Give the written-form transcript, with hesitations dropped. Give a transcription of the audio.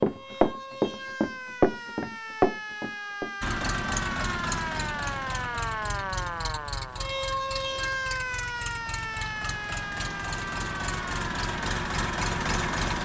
(no speech)